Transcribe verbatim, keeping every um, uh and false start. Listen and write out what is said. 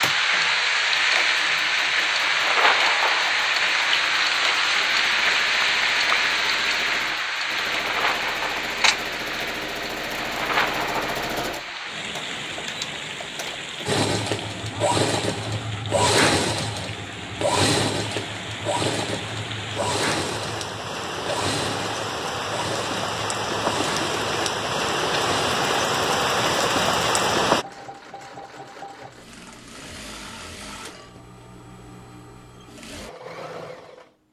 (no speech)